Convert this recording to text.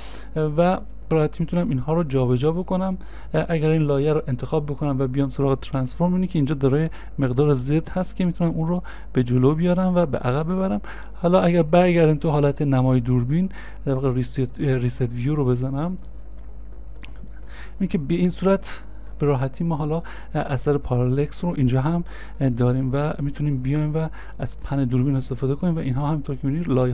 و راحتی میتونم اینها رو جابجا بکنم. اگر این لایه رو انتخاب بکنم و بیام سراغ ترانسفورم، اینه که اینجا داره مقدار زد هست که میتونم اون رو به جلو بیارم و به عقب ببرم. حالا اگر برگردیم تو حالت نمای دوربین، در واقع ریست ویو رو بزنم، این که به این صورت به راحتی ما حالا اثر پاراllax رو اینجا هم داریم و میتونیم بیایم و از پن دوربین استفاده کنیم و اینها همونطور که می‌بینید لایه